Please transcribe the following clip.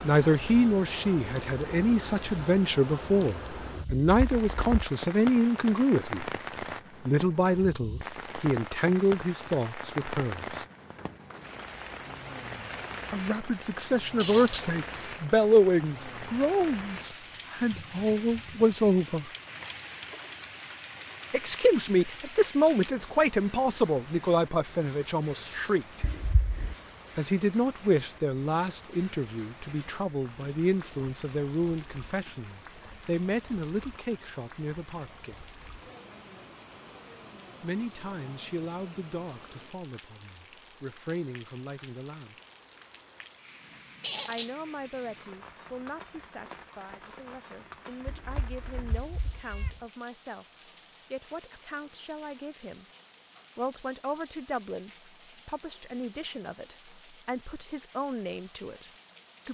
Neither he nor she had had any such adventure before, and neither was conscious of any incongruity. Little by little, he entangled his thoughts with hers. A rapid succession of earthquakes, bellowings, groans, and all was over. "Excuse me, at this moment it's quite impossible," Nikolai Parfenovitch almost shrieked. As he did not wish their last interview to be troubled by the influence of their ruined confessional, they met in a little cake shop near the park gate. Many times she allowed the dog to fall upon them, refraining from lighting the lamp. "I know my Baretti will not be satisfied with a letter in which I give him no account of myself. Yet what account shall I give him? Welt went over to Dublin, published an edition of it, and put his own name to it.